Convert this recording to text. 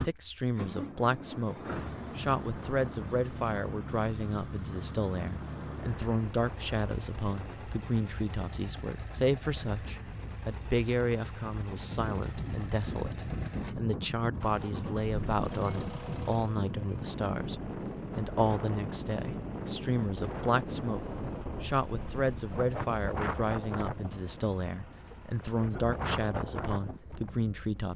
Thick streamers of black smoke, shot with threads of red fire, were driving up into the still air, and throwing dark shadows upon the green treetops eastward. Save for such, that big area of common was silent and desolate, and the charred bodies lay about on it all night under the stars, and all the next day. Streamers of black smoke, shot with threads of red fire, were driving up into the still air, and throwing dark shadows upon the green treetops